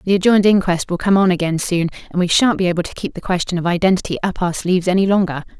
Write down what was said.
The adjourned inquest will come on again soon, and we shan't be able to keep the question of identity up our sleeves any longer.